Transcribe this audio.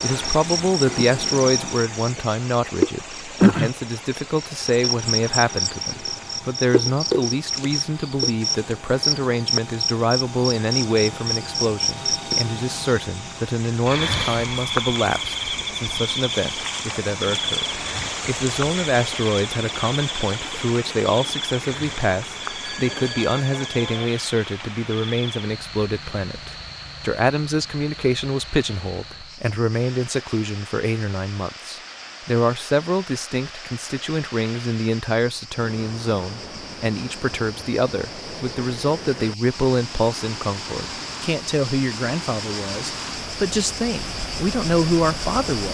It is probable that the asteroids were at one time not rigid, and hence it is difficult to say what may have happened to them. But there is not the least reason to believe that their present arrangement is derivable in any way from an explosion, and it is certain that an enormous time must have elapsed since such an event, if it ever occurred. If the zone of asteroids had a common point through which they all successively pass, they could be unhesitatingly asserted to be the remains of an exploded planet. Dr. Adams's communication was pigeonholed, and remained in seclusion for 8 or 9 months. There are several distinct constituent rings in the entire Saturnian zone, and each perturbs the other, with the result that they ripple and pulse in concord. Can't tell who your grandfather was, but just think, we don't know who our father was.